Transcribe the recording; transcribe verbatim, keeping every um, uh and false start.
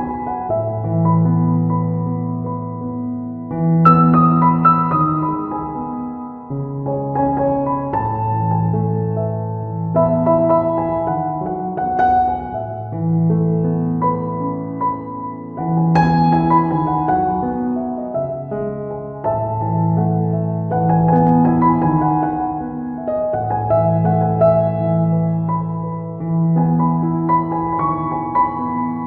(no speech)